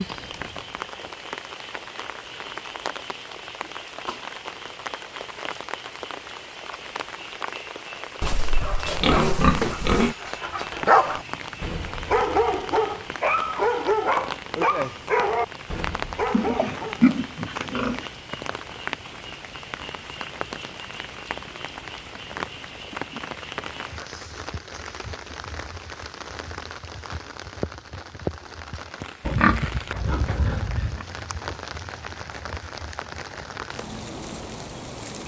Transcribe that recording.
(no speech)